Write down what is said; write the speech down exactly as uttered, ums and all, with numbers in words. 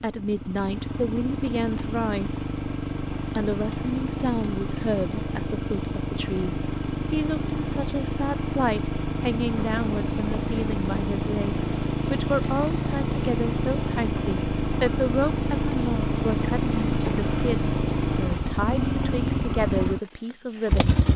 At midnight the wind began to rise, and a rustling sound was heard at the foot of the tree. He looked in such a sad plight, hanging downwards from the ceiling by his legs, which were all tied together so tightly that the rope and the knots were cut into the skin, still tied the twigs together with a piece of ribbon,